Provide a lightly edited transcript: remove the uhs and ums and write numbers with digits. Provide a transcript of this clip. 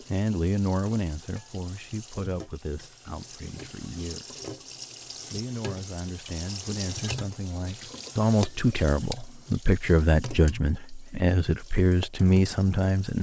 And Leonora would answer, for she put up with this outrage for years. Leonora, as I understand, would answer something like, "It's almost too terrible, the picture of that judgment, as it appears to me sometimes, and